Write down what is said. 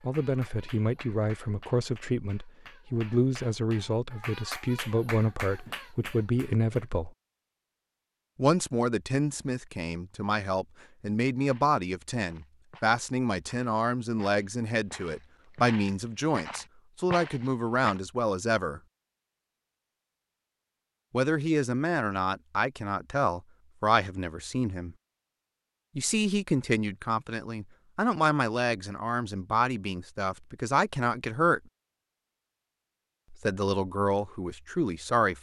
All the benefit he might derive from a course of treatment he would lose as a result of the disputes about Bonaparte, which would be inevitable. Once more the tinsmith came to my help and made me a body of tin, fastening my tin arms and legs and head to it by means of joints, so that I could move around as well as ever. Whether he is a man or not, I cannot tell, for I have never seen him. You see, he continued confidently, I don't mind my legs and arms and body being stuffed because I cannot get hurt, said the little girl, who was truly sorry